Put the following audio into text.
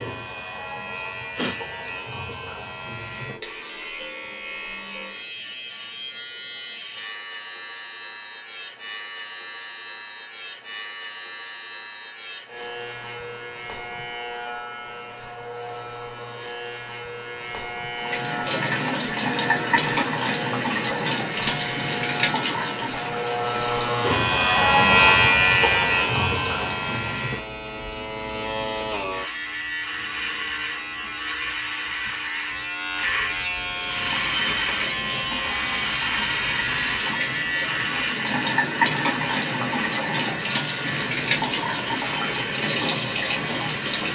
(no speech)